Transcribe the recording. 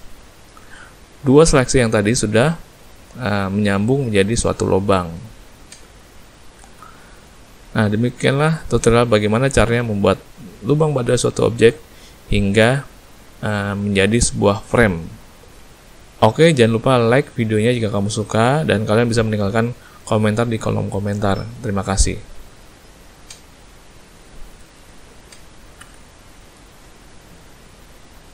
Dua seleksi yang tadi sudah menyambung menjadi suatu lubang. Nah, demikianlah tutorial bagaimana caranya membuat lubang pada suatu objek hingga menjadi sebuah frame. Oke, jangan lupa like videonya jika kamu suka, dan kalian bisa meninggalkan komentar di kolom komentar. Terima kasih.